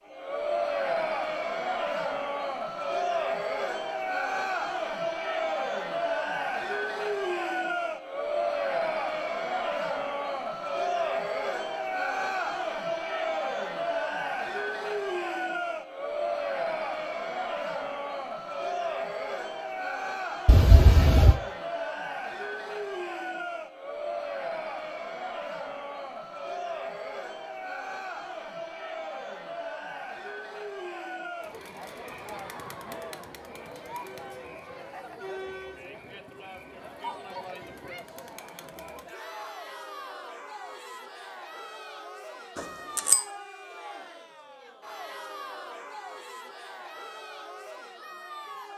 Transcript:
(no speech)